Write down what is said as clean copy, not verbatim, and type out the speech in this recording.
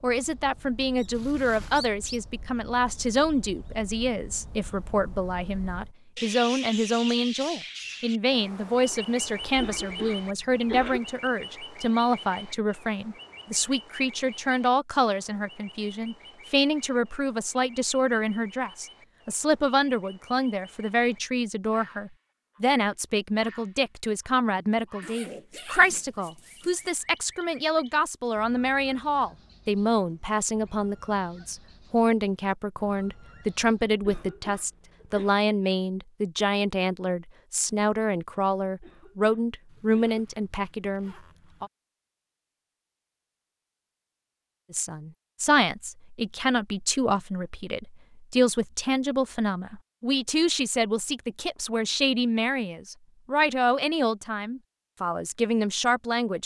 Or is it that from being a deluder of others he has become at last his own dupe, as he is, if report belie him not, his own and his only enjoyer? In vain the voice of Mr. Canvasser Bloom was heard endeavoring to urge, to mollify, to refrain. The sweet creature turned all colors in her confusion, feigning to reprove a slight disorder in her dress. A slip of underwood clung there, for the very trees adore her. Then outspake Medical Dick to his comrade Medical Davy. "Christicle! Who's this excrement yellow gospeler on the Marion Hall?" They moaned, passing upon the clouds, horned and capricorned, the trumpeted with the tusked, the lion-maned, the giant-antlered, snouter and crawler, rodent, ruminant, and pachyderm. The sun. Science, it cannot be too often repeated, deals with tangible phenomena. "We too," she said, "will seek the kips where Shady Mary is." "Right-o, any old time," follows, giving them sharp language